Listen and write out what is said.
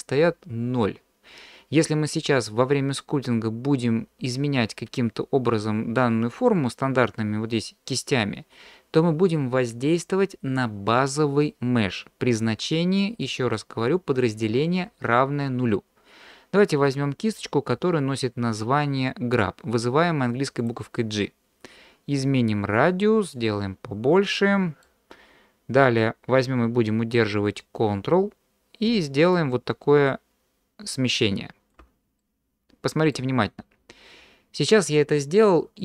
стоят 0. Если мы сейчас во время скульптинга будем изменять каким-то образом данную форму стандартными вот здесь кистями, то мы будем воздействовать на базовый меш при значении, еще раз говорю, подразделения равное 0. Давайте возьмем кисточку, которая носит название Grab, вызываемая английской буковкой G. Изменим радиус, сделаем побольше. Далее возьмем и будем удерживать Ctrl и сделаем вот такое смещение. Посмотрите внимательно. Сейчас я это сделал.